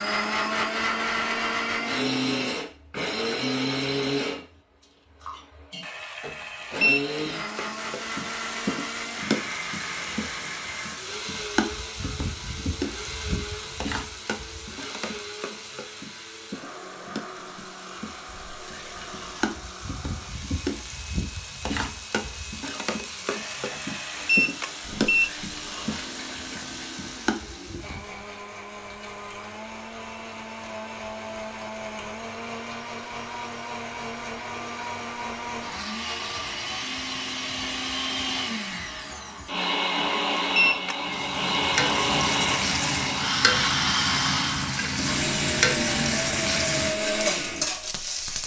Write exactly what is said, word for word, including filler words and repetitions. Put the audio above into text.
(no speech)